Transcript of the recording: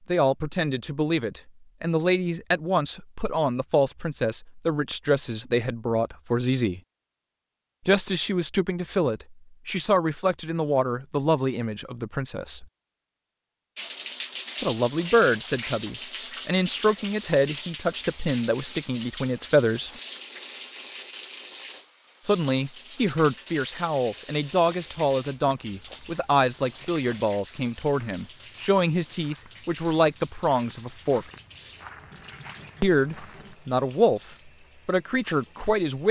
They all pretended to believe it, and the ladies at once put on the false princess the rich dresses they had brought for Zizi. Just as she was stooping to fill it, she saw reflected in the water the lovely image of the princess. "What a lovely bird," said Tubby, and in stroking its head he touched a pin that was sticking between its feathers. Suddenly he heard fierce howls, and a dog as tall as a donkey, with eyes like billiard balls, came toward him, showing his teeth, which were like the prongs of a fork. He appeared not a wolf, but a creature quite as wicked